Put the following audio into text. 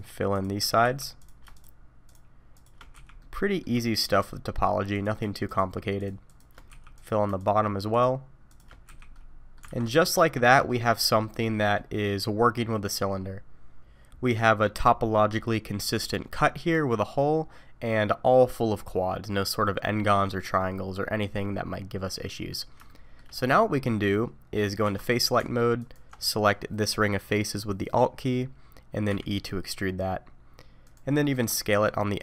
fill in these sides. Pretty easy stuff with topology, nothing too complicated. Fill in the bottom as well. And just like that, we have something that is working with the cylinder. We have a topologically consistent cut here with a hole, and all full of quads, no sort of n-gons or triangles or anything that might give us issues. So now what we can do is go into face select mode, select this ring of faces with the Alt key, and then E to extrude that. And then even scale it on the